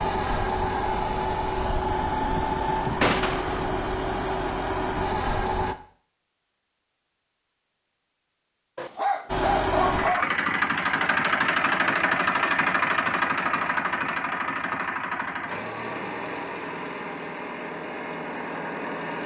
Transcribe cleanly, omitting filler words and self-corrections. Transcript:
(no speech)